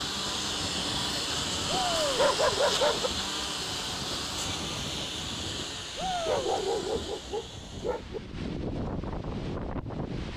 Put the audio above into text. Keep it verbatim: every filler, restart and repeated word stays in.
(no speech)